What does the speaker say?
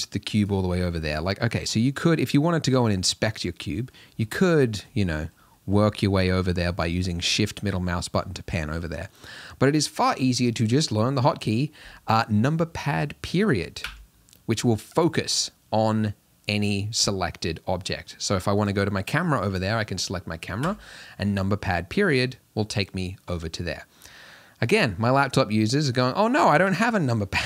the cube all the way over there. Like, okay, so you could, if you wanted to go and inspect your cube, you could, you know, work your way over there by using shift middle mouse button to pan over there. But it is far easier to just learn the hotkey number pad period, which will focus on any selected object. So if I want to go to my camera over there, I can select my camera, and number pad period will take me over to there. Again, my laptop users are going, oh no, I don't have a number pad